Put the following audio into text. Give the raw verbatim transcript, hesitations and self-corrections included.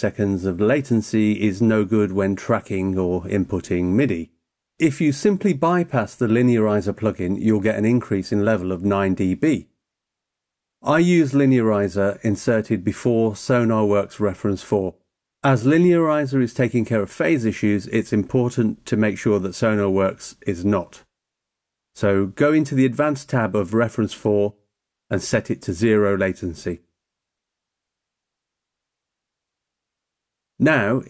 seconds of latency is no good when tracking or inputting MIDI. If you simply bypass the Linearizer plugin, you'll get an increase in level of nine D B. I use Linearizer inserted before SonarWorks Reference four. As Linearizer is taking care of phase issues, it's important to make sure that SonarWorks is not. So go into the Advanced tab of Reference four and set it to zero latency. Now,